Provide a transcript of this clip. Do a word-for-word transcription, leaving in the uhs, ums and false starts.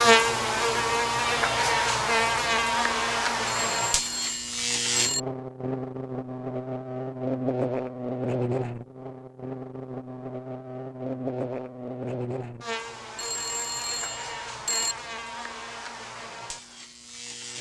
(no speech)